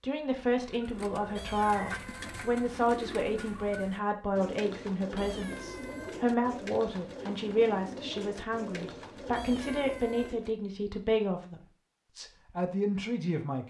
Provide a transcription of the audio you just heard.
During the first interval of her trial, when the soldiers were eating bread and hard-boiled eggs in her presence, her mouth watered and she realized she was hungry, but considered it beneath her dignity to beg of them. At the entreaty of my